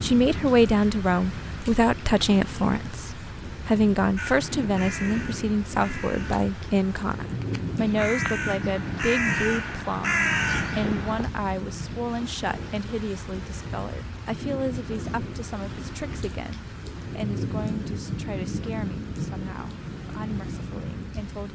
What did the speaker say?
She made her way down to Rome without touching at Florence, having gone first to Venice and then proceeding southward by Ancona. My nose looked like a big blue plum, and one eye was swollen shut and hideously discolored. I feel as if he's up to some of his tricks again, and is going to try to scare me somehow, unmercifully, and told